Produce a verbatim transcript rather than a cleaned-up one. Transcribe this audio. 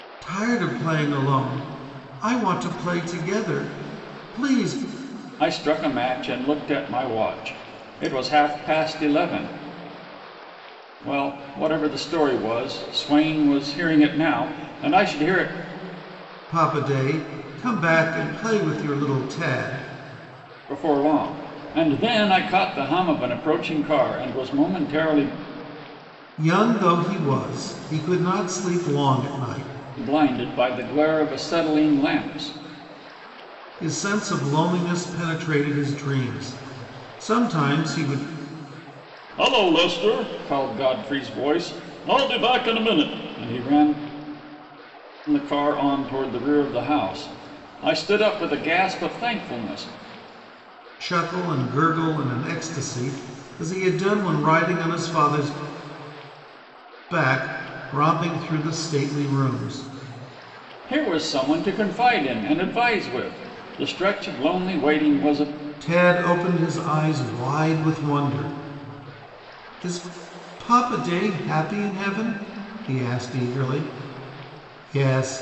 Tired of playing alone. I want to play together. Please. I struck a match and looked at my watch. It was half past eleven. Well, whatever the story was, Swain was hearing it now, and I should hear it. Papa Day, come back and play with your little Tad. Before long. And then I caught the hum of an approaching car and was momentarily... Young though he was, he could not sleep long at night. Blinded by the glare of acetylene lamps. His sense of loneliness penetrated his dreams. Sometimes he would... Hello, Lester, called Godfrey's voice. I'll be back in a minute. And he ran the car on toward the rear of the house. I stood up with a gasp of thankfulness. Chuckle and gurgle in an ecstasy, as he had done when riding on his father's back, romping through the stately rooms. Here was someone to confide in and advise with. The stretch of lonely waiting was a... Tad opened his eyes wide with wonder. Is Papa Day happy in heaven? He asked eagerly. Yes,